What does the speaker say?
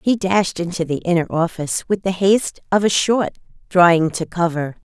He dashed into the inner office with the haste of a short, trying to cover